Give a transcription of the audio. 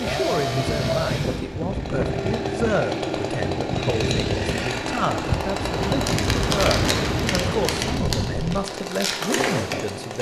Sure in his own mind that it was perfectly absurd to pretend that the whole thing was to be done, absolutely absurd. And of course some of the men must have left real evidence of